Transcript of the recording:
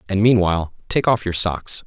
And meanwhile, take off your socks.